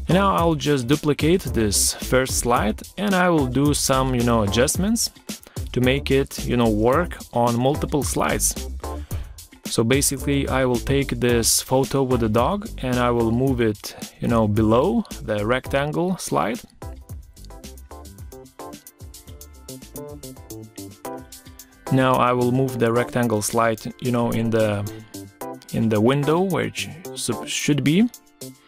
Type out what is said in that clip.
And now I'll just duplicate this first slide and I will do some, adjustments to make it, work on multiple slides. So basically I will take this photo with the dog and I will move it, below the rectangle slide. Now I will move the rectangle slide, in the window where it should be.